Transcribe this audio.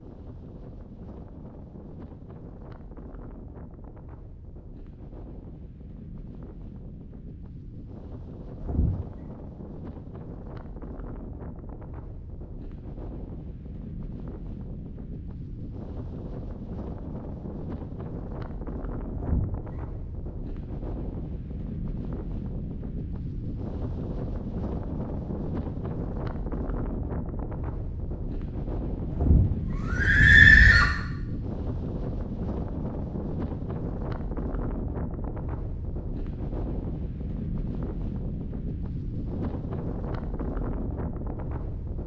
(no speech)